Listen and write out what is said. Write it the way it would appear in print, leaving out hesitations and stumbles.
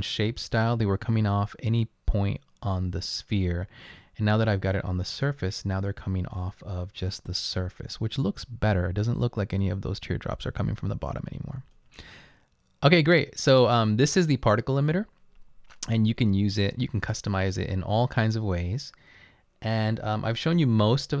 shape style, they were coming off any point on the sphere. And now that I've got it on the surface, now they're coming off of just the surface, which looks better. It doesn't look like any of those teardrops are coming from the bottom anymore. Okay, great. So this is the particle emitter, and you can use it, you can customize it in all kinds of ways. And I've shown you most of